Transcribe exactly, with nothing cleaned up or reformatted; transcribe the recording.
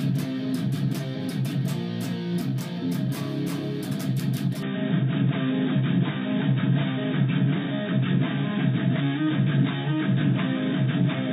(no speech)